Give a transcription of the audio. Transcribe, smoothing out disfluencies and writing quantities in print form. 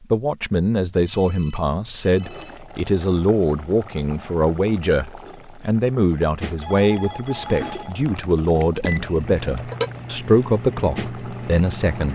The watchmen, as they saw him pass, said, "It is a lord walking for a wager," and they moved out of his way with the respect due to a lord and to a better. Stroke of the clock, then a second,